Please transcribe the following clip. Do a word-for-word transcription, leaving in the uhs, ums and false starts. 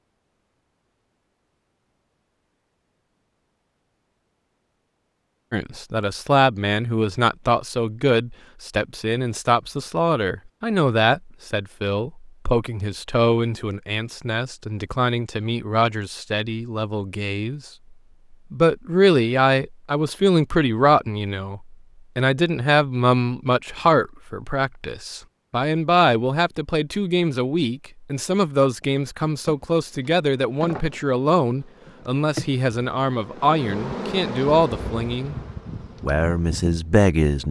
That a slab man who was not thought so good steps in and stops the slaughter. I know that, said Phil, poking his toe into an ant's nest and declining to meet Roger's steady, level gaze. But really, I, I was feeling pretty rotten, you know, and I didn't have mum much heart for practice. By and by, we'll have to play two games a week, and some of those games come so close together that one pitcher alone, unless he has an arm of iron, can't do all the flinging. Where Missus Begg is